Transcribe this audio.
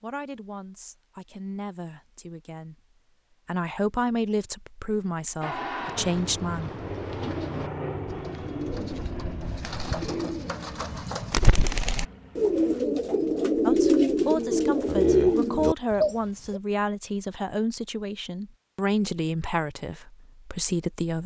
What I did once, I can never do again, and I hope I may live to prove myself a changed man. Or discomfort recalled her at once to the realities of her own situation. Strangely imperative, proceeded the other.